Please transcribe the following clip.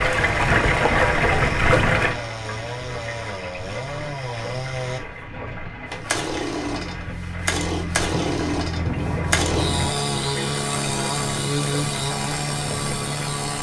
(no speech)